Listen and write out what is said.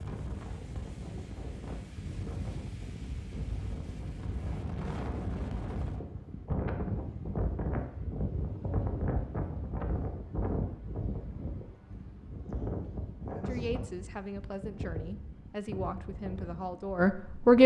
Yates is having a pleasant journey as he walked with him to the hall door, were given